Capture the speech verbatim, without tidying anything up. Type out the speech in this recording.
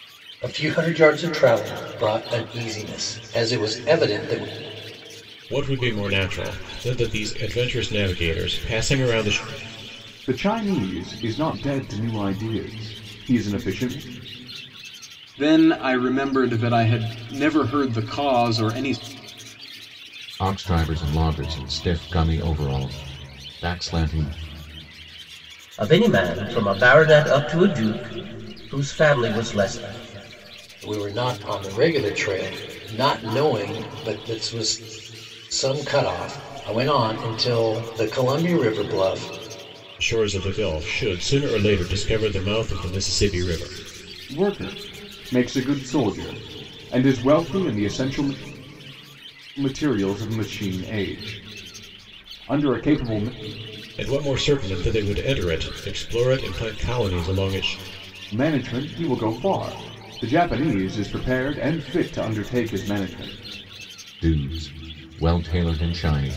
A few hundred yards of travel brought uneasiness, as it was evident that we... What would be more natural than that these adventurous navigators passing around the... Sh the Chinese is not dead to new ideas. He is an efficient... Then I remembered that I had never heard the cause or any... Ox drivers and loggers in stiff, gummy overalls, back slanting... Of any man, from a baronet up to a duke, whose family was less... We were not on the regular trail, not knowing that this was some cutoff. I went on until the Columbia River bluff. The shores of the Gulf should sooner or later discover the mouth of the Mississippi River. Worker, makes a good soldier, and is wealthy in the essential materials of the machine age. Under a capable... And what more certain than that they would enter it, explore it, and plant colonies along its... Management, he will go far. The Japanese is prepared and fit to undertake his management. Dudes, well-tailored and shiny.